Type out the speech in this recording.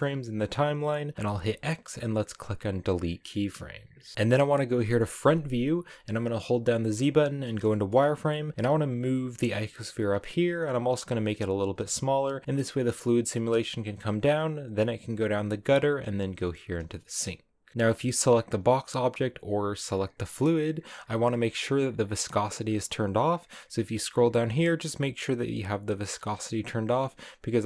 keyframes in the timeline, and I'll hit X and let's click on delete keyframes. And then I want to go here to front view, and I'm going to hold down the Z button and go into wireframe, and I want to move the icosphere up here, and I'm also going to make it a little bit smaller, and this way the fluid simulation can come down, then it can go down the gutter, and then go here into the sink. Now if you select the box object or select the fluid, I want to make sure that the viscosity is turned off. So if you scroll down here, just make sure that you have the viscosity turned off, because